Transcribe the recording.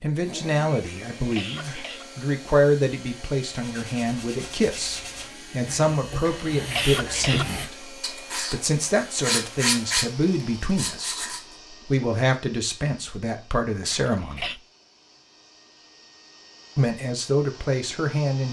Conventionality, I believe, would require that it be placed on your hand with a kiss and some appropriate bit of sentiment. But since that sort of thing is tabooed between us, we will have to dispense with that part of the ceremony. Meant as though to place her hand in